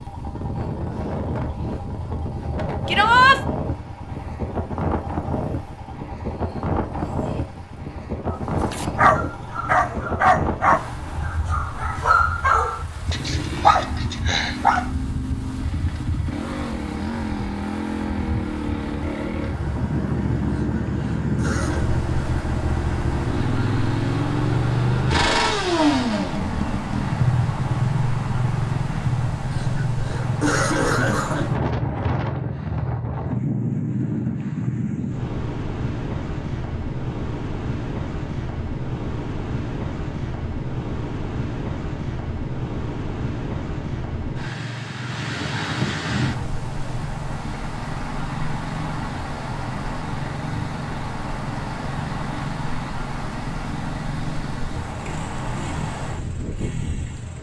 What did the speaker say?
Get off!